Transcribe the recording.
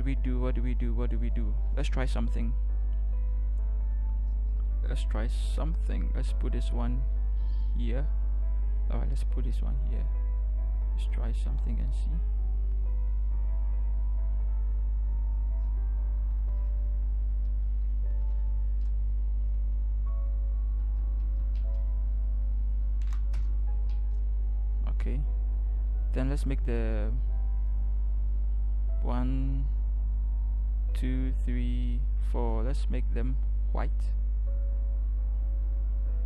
What do we do? Let's try something. Let's put this one here. Alright, let's put this one here. Let's try something and see. Okay, then let's make the 1, 2, 3, 4. Let's make them white.